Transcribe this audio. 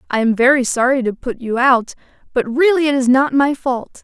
I am very sorry to put you out, but really it is not my fault.